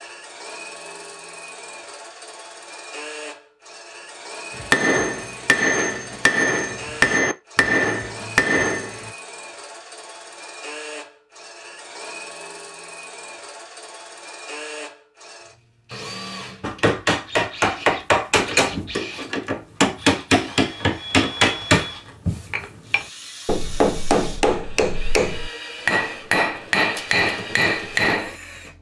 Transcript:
(no speech)